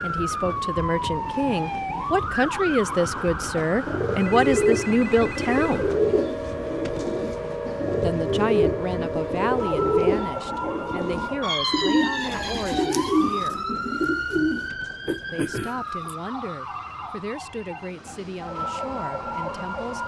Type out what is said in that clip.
And he spoke to the merchant king, "What country is this, good sir, and what is this new-built town?" Then the giant ran up a valley and vanished, and the heroes lay on their oars in fear. They stopped in wonder, for there stood a great city on the shore, and temples